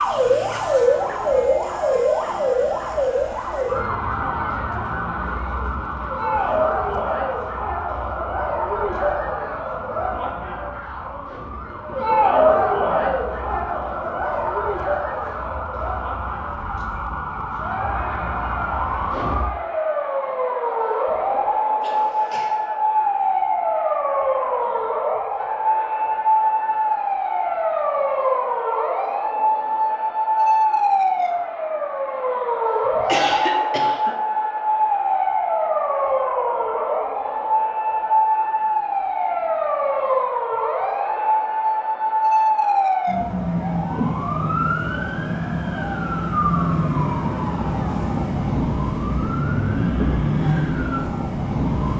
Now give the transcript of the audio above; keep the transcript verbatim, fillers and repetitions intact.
(no speech)